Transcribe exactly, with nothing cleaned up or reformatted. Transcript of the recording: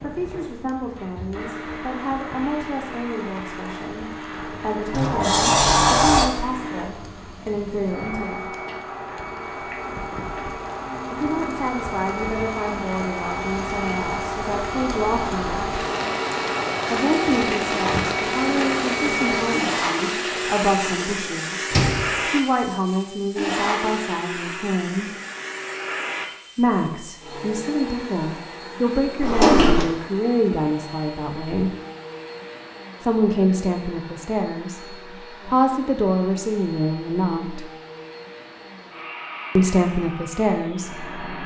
Her features resembled Fanny's, but had a much less amiable expression. At the top end, the was possible, an inferior type. If you weren't satisfied, you'd better find more than watching someone else, as I've told you often enough. Advancing these steps, finding a consistent honesty above some issues. Two white helmets moving side by side in the clearing. Max, you silly devil. You'll break your leg if you're careering down the slide that way. Someone came stamping up the stairs, paused at the door of her sitting room and knocked. Stamping up the stairs,